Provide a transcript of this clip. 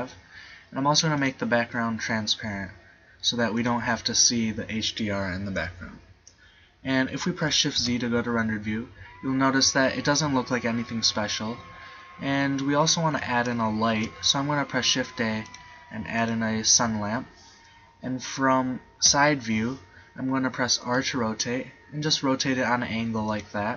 And I'm also going to make the background transparent so that we don't have to see the HDR in the background. And if we press Shift-Z to go to rendered view, you'll notice that it doesn't look like anything special. And we also want to add in a light, so I'm going to press Shift-A and add in a sun lamp. And from side view, I'm going to press R to rotate, and just rotate it on an angle like that.